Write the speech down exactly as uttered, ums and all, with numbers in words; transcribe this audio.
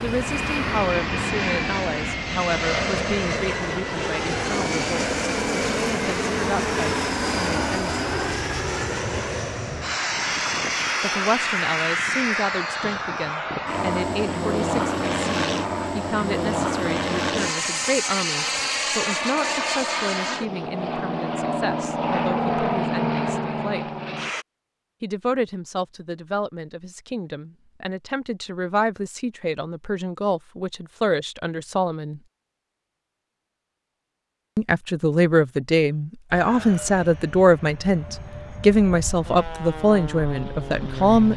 The resisting power of the Syrian allies, however, was being greatly weakened by internal revolts, which may have been stirred up by Syrian enemies. But the Western allies soon gathered strength again, and in eight forty-six B C he found it necessary to return with a great army, but was not successful in achieving any permanent success, although he put his enemies to flight. He devoted himself to the development of his kingdom, and attempted to revive the sea trade on the Persian Gulf, which had flourished under Solomon. After the labor of the day, I often sat at the door of my tent, giving myself up to the full enjoyment of that calm